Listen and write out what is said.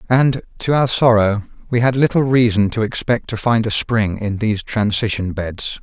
And, to our sorrow, we had little reason to expect to find a spring in these transition beds.